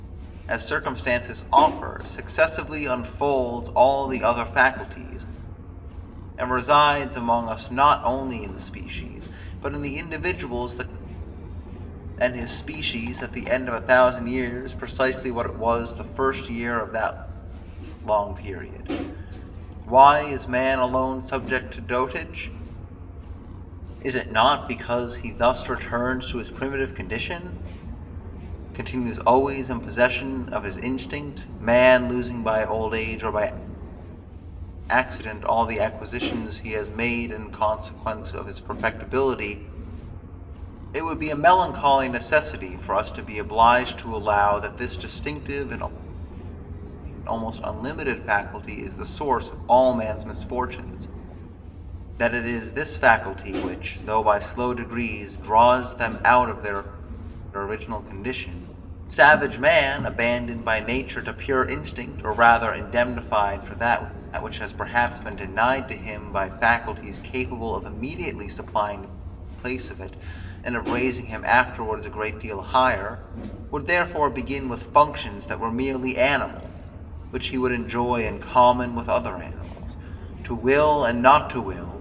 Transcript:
As circumstances offer, successively unfolds all the other faculties, and resides among us not only in the species, but in the individuals and his species at the end of 1,000 years, precisely what it was the first year of that long period. Why is man alone subject to dotage? Is it not because he thus returns to his primitive condition, continues always in possession of his instinct, man losing by old age or by accident all the acquisitions he has made in consequence of his perfectibility? It would be a melancholy necessity for us to be obliged to allow that this distinctive and almost unlimited faculty is the source of all man's misfortunes, that it is this faculty which, though by slow degrees, draws them out of their original condition. Savage man, abandoned by nature to pure instinct, or rather indemnified for that which has perhaps been denied to him by faculties capable of immediately supplying the place of it, and of raising him afterwards a great deal higher, would therefore begin with functions that were merely animal, which he would enjoy in common with other animals. To will and not to will,